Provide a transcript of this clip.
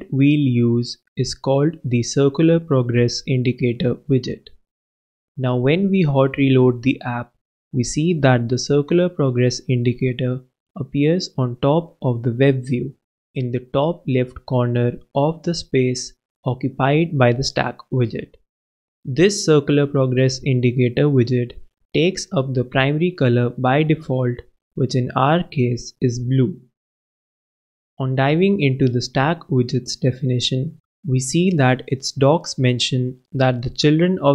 we'll use is called the Circular Progress Indicator widget. Now when we hot reload the app, we see that the Circular Progress Indicator appears on top of the web view in the top left corner of the space occupied by the stack widget. This Circular Progress Indicator widget takes up the primary color by default, which in our case is blue. On diving into the stack widget's definition, we see that its docs mention that the children of